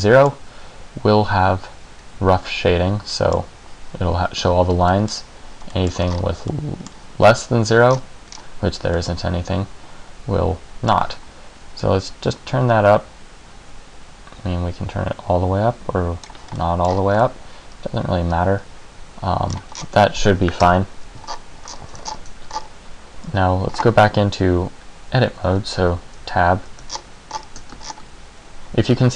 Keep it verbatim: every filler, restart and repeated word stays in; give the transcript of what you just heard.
zero will have rough shading, so it'll ha show all the lines. Anything with less than zero, which there isn't anything, will not. So let's just turn that up. I mean, we can turn it all the way up or not all the way up. Doesn't really matter. Um, that should be fine. Now let's go back into edit mode, so tab. If you can see